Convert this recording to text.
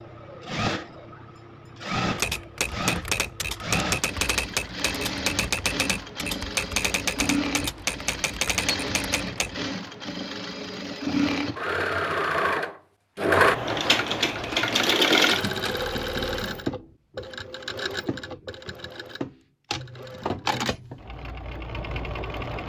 (no speech)